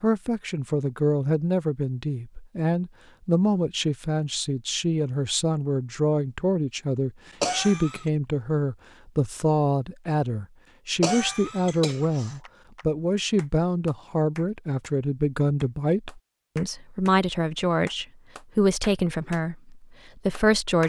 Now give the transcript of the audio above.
Her affection for the girl had never been deep, and the moment she fancied she and her son were drawing toward each other, she became to her the thawed adder. She wished the adder well, but was she bound to harbor it after it had begun to bite? Reminded her of George, who was taken from her. The first George